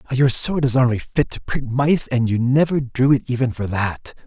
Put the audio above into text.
Your sword is only fit to prick mice, and you never drew it even for that.